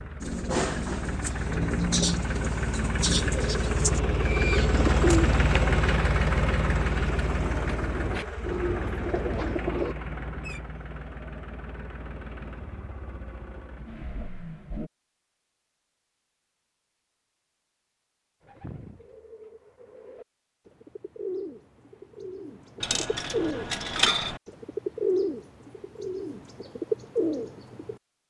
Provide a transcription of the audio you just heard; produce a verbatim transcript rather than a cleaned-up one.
(no speech)